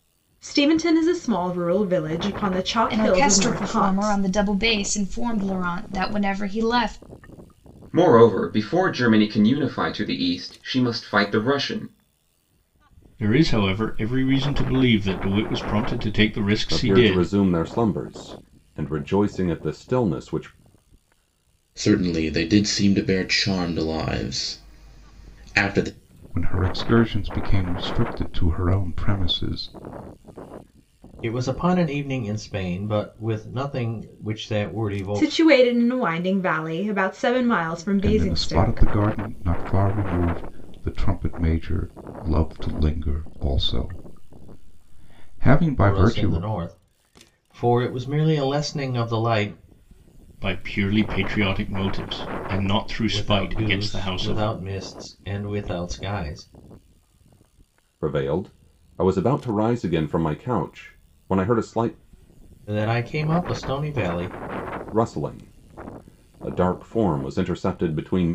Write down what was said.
Steventon is a small rural village upon the chalk hills of North Hants. An orchestral performer on the double bass informed Laurent that whenever he left... Moreover, before Germany can unify to the east, she must fight the Russian. There is, however, every reason to believe that De Witt was prompted to take the risks he did. To resume their slumbers, and rejoicing at the stillness which... Certainly, they did seem to bear charmed lives. After the... When her excursions became restricted to her own premises. It was upon an evening in Spain, but with nothing which that word evoked. Situated in a winding valley, about 7 miles from Basingstoke. And in a spot of the garden, not far removed, the trumpet major loved to linger also. Having by virtue in the north, for it was merely a lessening of the light by purely patriotic motives, and not through spite against the house without mists and without skies. Prevailed. I was about to rise again from my couch, when I heard a slight... Then I came up a stony valley. Rustling. A dark form was intercepted between